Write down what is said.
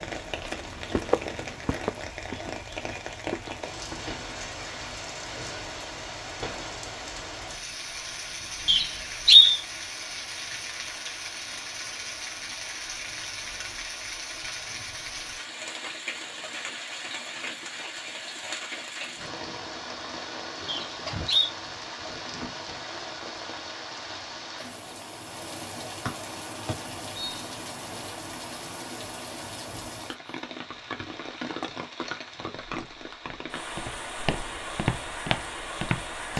(no speech)